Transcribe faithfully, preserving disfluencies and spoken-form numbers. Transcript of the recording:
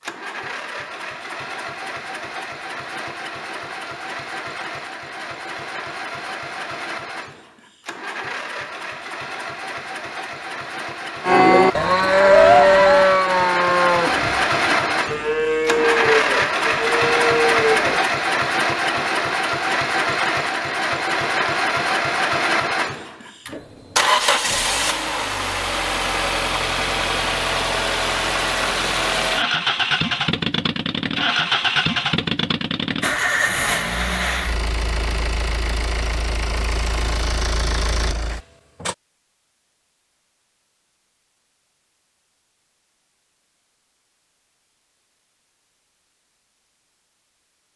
(no speech)